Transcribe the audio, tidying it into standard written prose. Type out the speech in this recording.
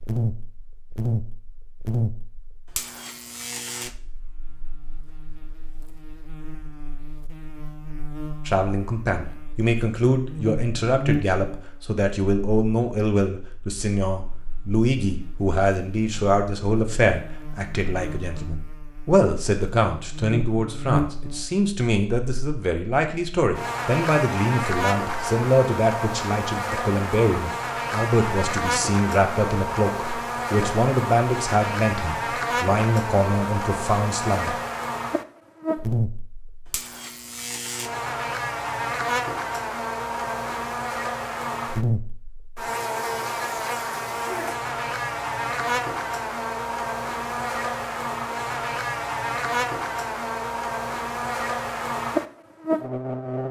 Traveling companion. You may conclude your interrupted gallop so that you will owe no ill will to Signor Luigi, who has indeed throughout this whole affair acted like a gentleman. Well, said the Count, turning towards Franz, it seems to me that this is a very likely story. Then by the gleam of a lamp, similar to that which lighted the columbarium, Albert was to be seen wrapped up in a cloak, which one of the bandits had lent him, lying in a corner in profound slumber.